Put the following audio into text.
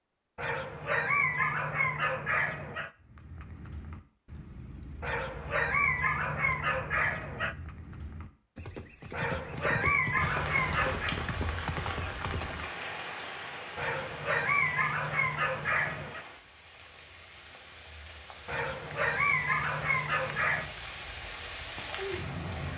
(no speech)